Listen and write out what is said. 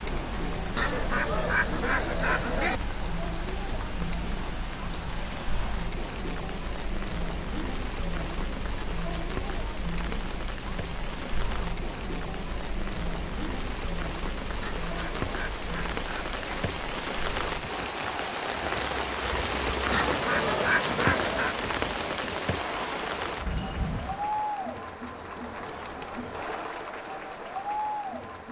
(no speech)